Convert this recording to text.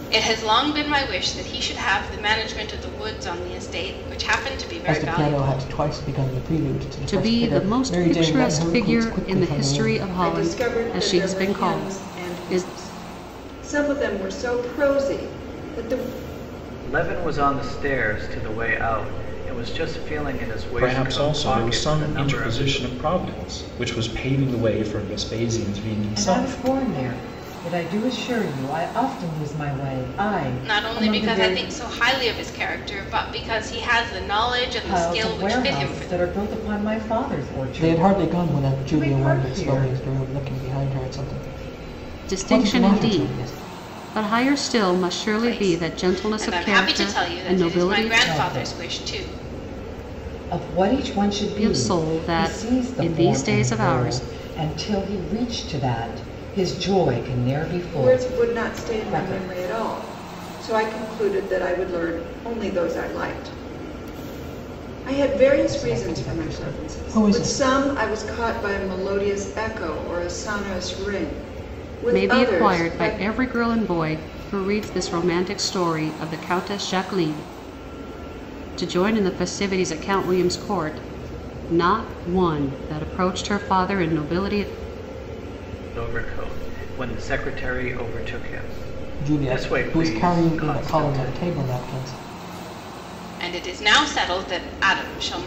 It has long been my wish that he should have the management of the woods on the estate, which happened to be very valuable. As the piano had twice become the prelude to be the most picturesque figure in the history of Holland, as she has been called. Some of them were so prosy that Levin was on the stairs to the way out, and was just feeling in his waistcoat. Perhaps also there was some interposition of Providence, which was paving the way for Vespasian's being himself. And I was born there. But I do assure you, I often lose my way. Not only because I think so highly of his character, but because he has the knowledge and the skill which fit him for that are built upon my father's orchard. They had hardly gone when Aunt Julia wandered slowly into the room, looking behind her at something. Distinction indeed. But higher still must surely be that gentleness of character and nobility of grandfather's wish too. Of what each one should be of soul that, in these days of ours, until he reached to that, his joy can ne'er be full. Words would not stay in my memory at all, so I concluded that I would learn only those I liked. I had various reasons for my preferences. With some, I was caught by a melodious echo or a sonorous ring. With may be acquired by every girl and boy who reads this romantic story of the Countess Jacqueline. To join in the festivities at Count William's court, not one that approached her father in nobility overcoat when the secretary overtook him. Juliet, who was carrying in a column of table napkins. And it is now settled that Adam shall